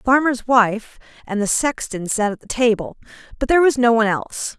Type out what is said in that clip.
Farmer's wife and the sexton sat at the table, but there was no one else.